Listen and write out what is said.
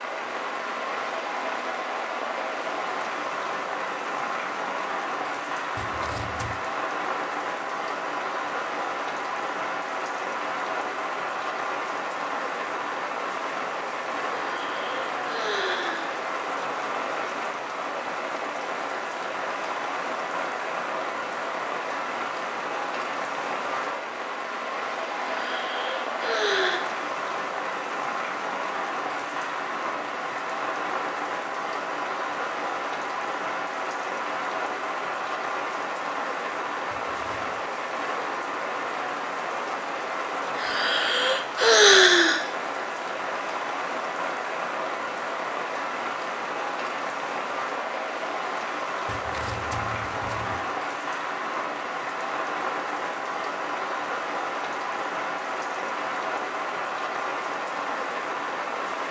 (no speech)